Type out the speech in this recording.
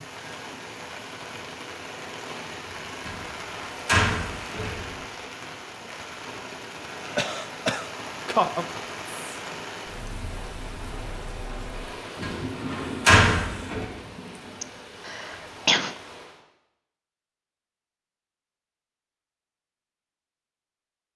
God.